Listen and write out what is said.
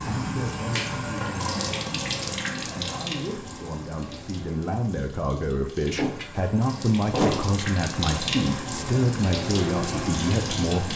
Going down to feed and land their cargo of fish, had not the microcosm at my feet stirred my curiosity yet more